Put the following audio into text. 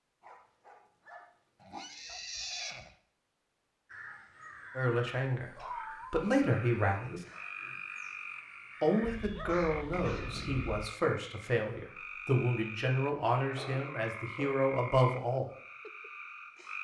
Girlish anger. But later he rallies. Only the girl knows he was first a failure. The wounded general honors him as the hero above all.